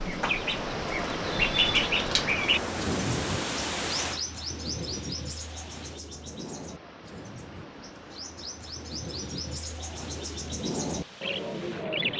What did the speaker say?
(no speech)